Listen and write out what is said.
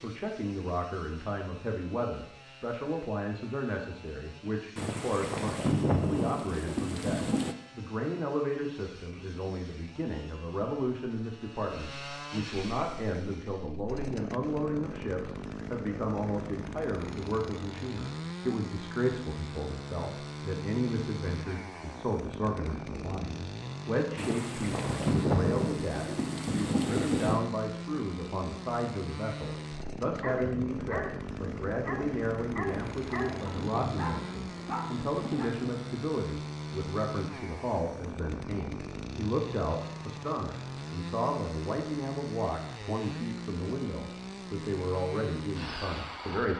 For checking the rocker in time of heavy weather, special appliances are necessary, which, of course, must be smoothly operated from the deck. The grain elevator system is only the beginning of a revolution in this department, which will not end until the loading and unloading of ships have become almost entirely the work of machinery. It was disgraceful, he told himself, that any misadventure should so disorganize the line. Wedge-shaped pieces would rail the deck, being driven down by screws upon the sides of the vessel, thus having the effect of gradually narrowing the amplitude of the rocking motion until a condition of stability with reference to the hull has been attained. He looked out, astonished, and saw by the white enameled watch 20 feet from the window that they were already in the sun. The very